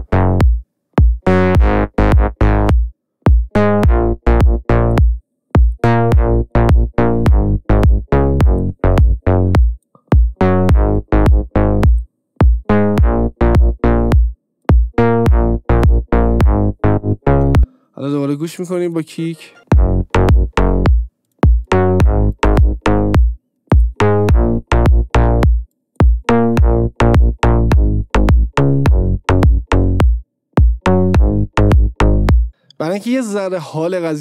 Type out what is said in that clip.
حالا دوباره گوش میکنیم با کیک. برای اینکه یه ذره حال قضیه